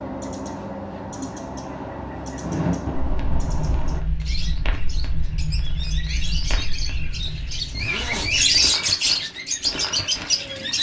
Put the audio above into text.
(no speech)